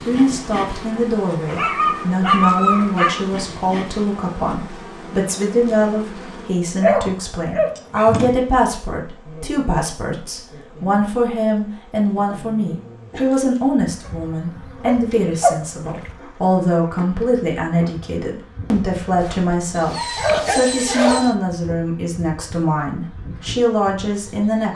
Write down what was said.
Queen stopped in the doorway, not knowing what she was called to look upon, but Svidrigailov hastened to explain. "I'll get a passport, 2 passports, one for him and one for me." She was an honest woman and very sensible, although completely uneducated. I fled to myself, so his Nonna's room is next to mine. She lodges in the next